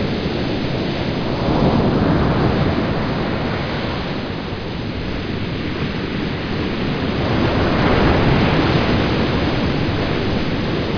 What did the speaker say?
(no speech)